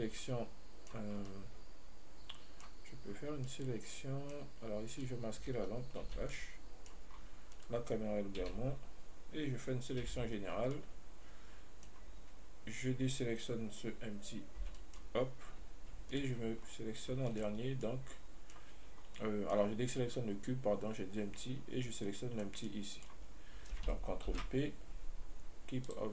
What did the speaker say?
sélection. Je peux faire une sélection. Alors ici, je vais masquer la lampe, donc H, la caméra également, et je fais une sélection générale. Je désélectionne ce empty, hop, et je me sélectionne en dernier, donc alors je désélectionne le cube, pardon, j'ai dit empty, et je sélectionne l'empty ici. Donc CTRL P, keep